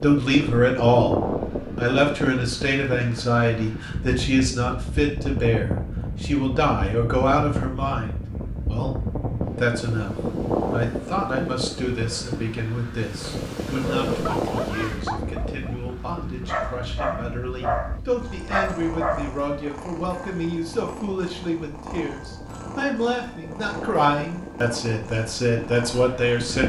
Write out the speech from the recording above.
Don't leave her at all. I left her in a state of anxiety that she is not fit to bear. She will die or go out of her mind. Well, that's enough. I thought I must do this and begin with this. Would not 20 years of continual bondage crush him utterly? Don't be angry with me, Rodya, for welcoming you so foolishly with tears. I am laughing, not crying. That's it. That's what they are saying.